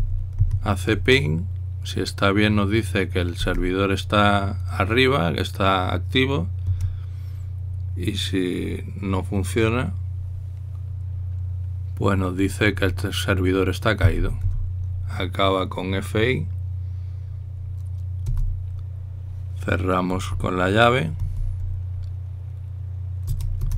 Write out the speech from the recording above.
hace ping. Si está bien nos dice que el servidor está arriba, que está activo, y si no funciona pues nos dice que el servidor está caído. Acaba con FI, cerramos con la llave